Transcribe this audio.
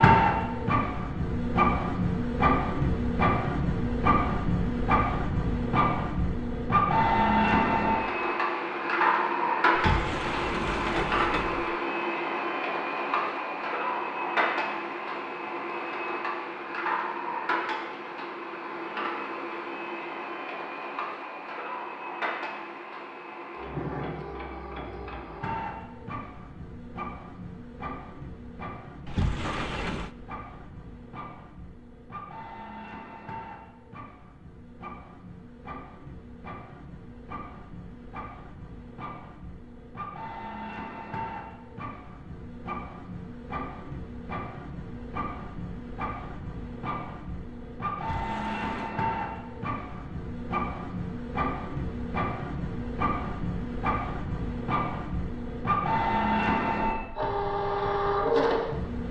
(no speech)